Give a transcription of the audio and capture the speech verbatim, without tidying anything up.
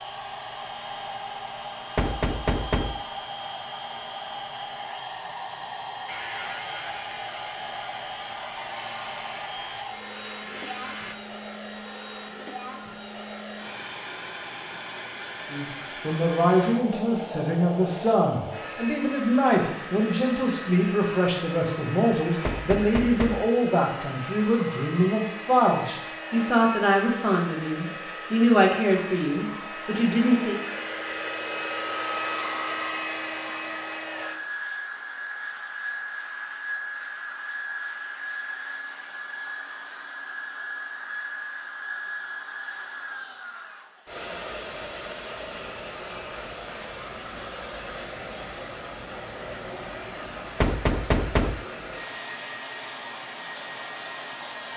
From the rising to the setting of the sun, and even at night, when gentle sleep refreshed the rest of mortals, the ladies of all that country were dreaming of fudge. You thought that I was fond of you. You knew I cared for you, but you didn't think...